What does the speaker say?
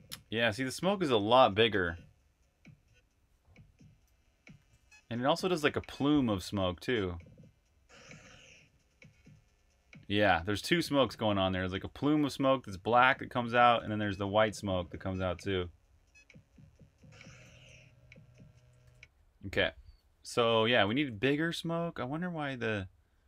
Yeah, see, the smoke is a lot bigger. And it also does like a plume of smoke, too. Yeah, there's two smokes going on there. There's like a plume of smoke that's black that comes out, and then there's the white smoke that comes out, too. Okay. So, yeah, we need bigger smoke. I wonder why the